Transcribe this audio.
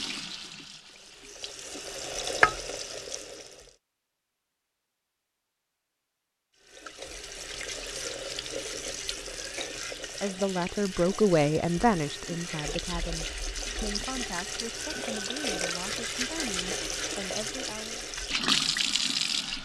As the latter broke away and vanished inside the cabin, came contact with such an agreeable loss of companions, and every hour